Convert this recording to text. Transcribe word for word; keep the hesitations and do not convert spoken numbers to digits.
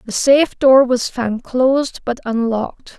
The safe door was found closed but unlocked.